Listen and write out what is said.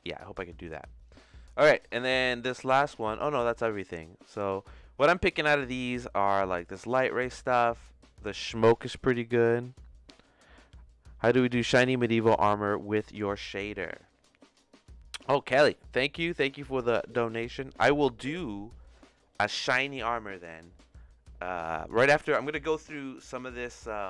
yeah, I hope I can do that. All right, and then this last one, oh no, that's everything. So what I'm picking out of these are like this light ray stuff. The smoke is pretty good. How do we do shiny medieval armor with your shader? Oh, Kelly, thank you for the donation. I will do a shiny armor then. Right after, I'm gonna go through some of this